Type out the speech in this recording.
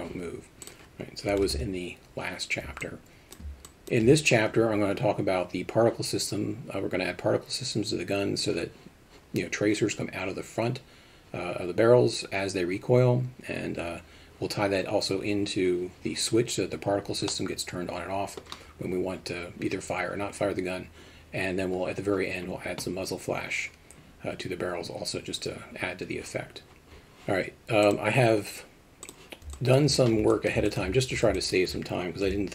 move. Right, so that was in the last chapter. In this chapter, I'm going to talk about the particle system. We're going to add particle systems to the gun so that tracers come out of the front of the barrels as they recoil, and we'll tie that also into the switch so that the particle system gets turned on and off when we want to either fire or not fire the gun. And then at the very end, we'll add some muzzle flash to the barrels also, just to add to the effect. All right, I have done some work ahead of time just to try to save some time, because I didn't